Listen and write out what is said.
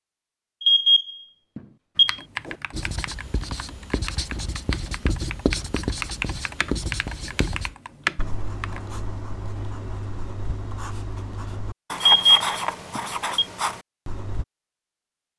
(no speech)